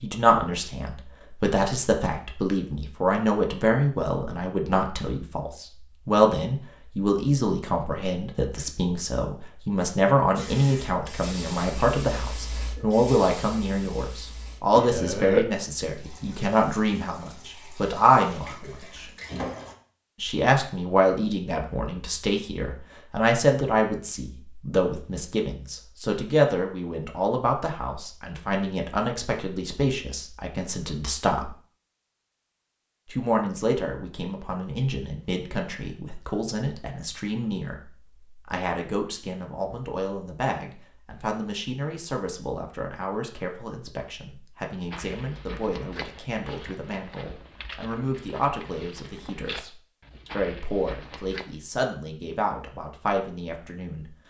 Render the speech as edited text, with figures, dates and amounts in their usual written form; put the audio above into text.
You do not understand. But that is the fact, believe me, for I know it very well, and I would not tell you false. Well, then, you will easily comprehend that this being so, you must never on any account come near my part of the house, nor will I come near yours. All this is very necessary. You cannot dream how much, but I know how much. She asked me while eating that morning to stay here, and I said that I would see, though with misgivings. So together we went all about the house, and finding it unexpectedly spacious, I consented to stop. 2 mornings later we came upon an engine in mid-country, with coals in it and a stream near. I had a goat skin of almond oil in the bag, and found the machinery serviceable after an hour's careful inspection, having examined the boiler with a candle through the manhole, and removed the autoclaves of the heaters. Very poor and flaky, suddenly gave out about 5 in the afternoon,